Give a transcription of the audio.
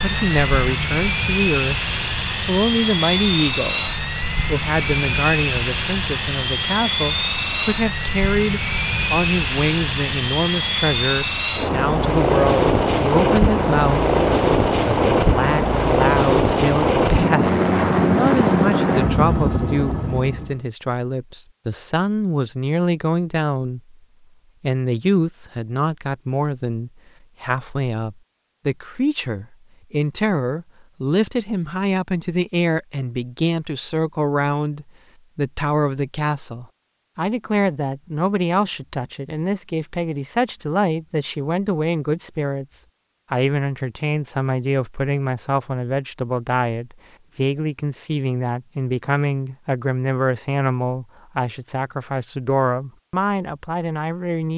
but he never returned to the earth, till only the mighty eagle, who had been the guardian of the princess and of the castle, could have carried on his wings the enormous treasure down to the world. He opened his mouth, but the black cloud sailed past, and not as much as a drop of dew moistened his dry lips. The sun was nearly going down, and the youth had not got more than halfway up. The creature, in terror, lifted him high up into the air and began to circle round the tower of the castle. I declared that nobody else should touch it, and this gave Peggotty such delight that she went away in good spirits. I even entertained some idea of putting myself on a vegetable diet, vaguely conceiving that, in becoming a graminivorous animal, I should sacrifice to Dora. Mine applied an ivory